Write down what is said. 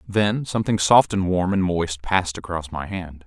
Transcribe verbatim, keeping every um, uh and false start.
Then something soft and warm and moist passed across my hand.